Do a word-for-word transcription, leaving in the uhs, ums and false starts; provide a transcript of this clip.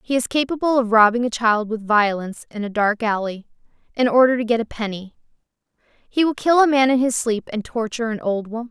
He is capable of robbing a child with violence in a dark alley in order to get a penny. He will kill a man in his sleep and torture an old woman.